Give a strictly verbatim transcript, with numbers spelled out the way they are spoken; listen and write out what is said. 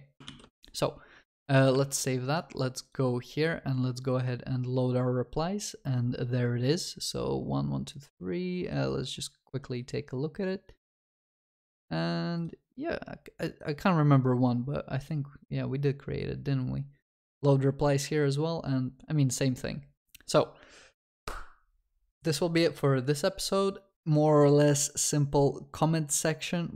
So uh, let's save that. Let's go here and let's go ahead and load our replies. And there it is. So one, one, two, three. Uh, let's just quickly take a look at it. And yeah, I, I can't remember one, but I think, yeah, we did create it, didn't we? Load replies here as well. And I mean, same thing. So this will be it for this episode. More or less simple comment section.